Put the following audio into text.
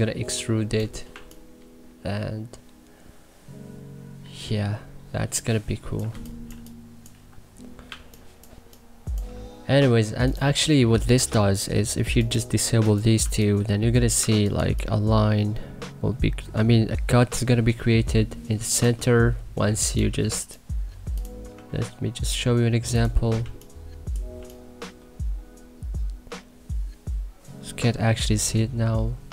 gonna extrude it, and yeah, that's gonna be cool. Anyways, and actually what this does is if you just disable these two, then you're gonna see like a line will be, I mean a cut is gonna be created in the center once you just, let me just show you an example. You can't actually see it now.